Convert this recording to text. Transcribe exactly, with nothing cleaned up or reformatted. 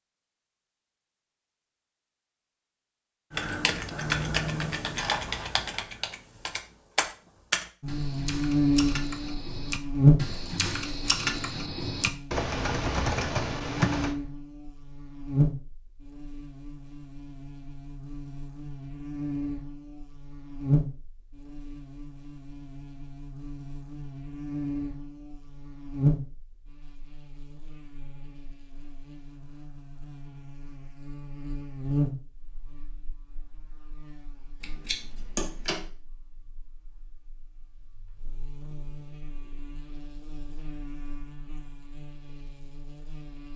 (no speech)